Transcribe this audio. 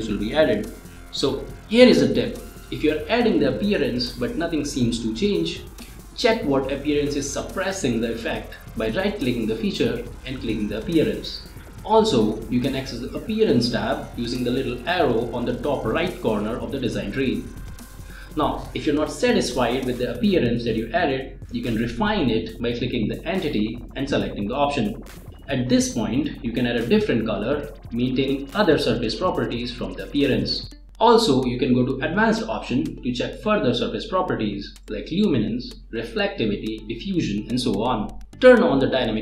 will be added. So here is a tip. If you are adding the appearance but nothing seems to change, check what appearance is suppressing the effect by right-clicking the feature and clicking the appearance. Also, you can access the appearance tab using the little arrow on the top right corner of the design tree. Now, if you're not satisfied with the appearance that you added, you can refine it by clicking the entity and selecting the option. At this point, you can add a different color, maintaining other surface properties from the appearance. Also, you can go to Advanced option to check further surface properties like luminance, reflectivity, diffusion, and so on. Turn on the dynamic